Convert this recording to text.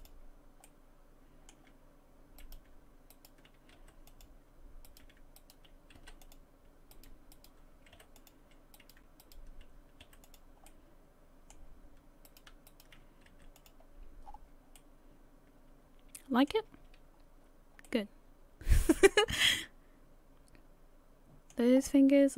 Like it? Good. Those fingers